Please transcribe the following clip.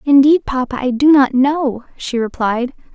"Indeed, Papa, I do not know," she replied.